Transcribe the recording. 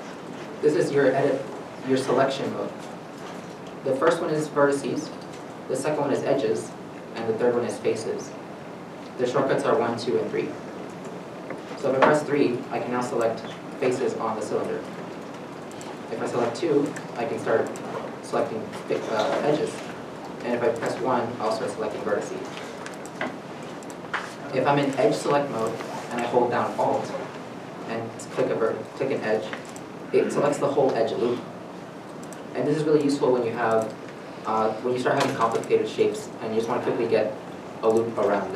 This is your selection mode. The first one is vertices, the second one is edges, and the third one is faces. The shortcuts are 1, 2, and 3. So if I press 3, I can now select faces on the cylinder. If I select 2, I can start selecting edges. And if I press 1, I'll start selecting vertices. If I'm in edge select mode, and I hold down Alt, and click an edge, it selects the whole edge loop. And this is really useful when you have, when you start having complicated shapes, and you just want to quickly get a loop around them.